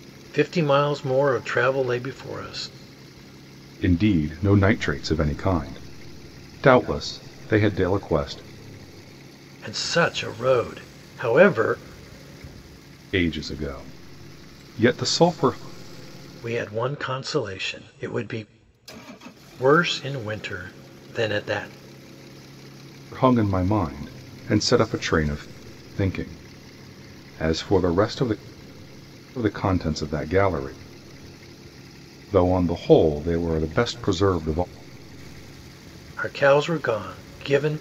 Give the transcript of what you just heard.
50 miles more of travel lay before us. Indeed, no nitrates of any kind. Doubtless, they had deliquesced. And such a road! However, ages ago. Yet the sulfur... We had one consolation. It would be worse in winter than at that. Hung in my mind and set up a train of thinking. As for the rest of the contents of that gallery, though on the whole they were the best preserved of all. Our cows were gone, given